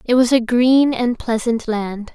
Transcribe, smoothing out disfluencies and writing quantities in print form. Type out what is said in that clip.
It was a green and pleasant land.